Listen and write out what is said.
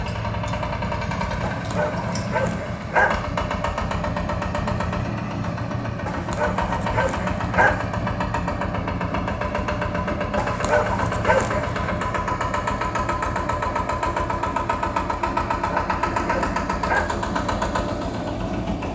(no speech)